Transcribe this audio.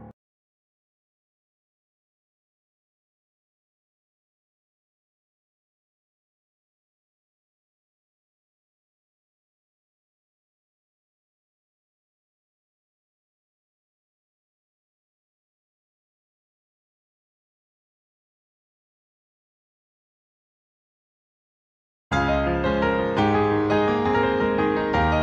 (no speech)